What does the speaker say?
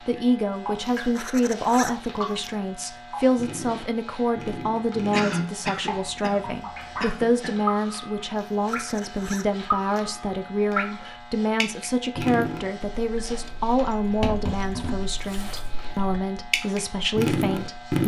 The ego, which has been freed of all ethical restraints, feels itself in accord with all the demands of the sexual striving, with those demands which have long since been condemned by our aesthetic rearing, demands of such a character that they resist all our moral demands for restraint. Element is especially faint,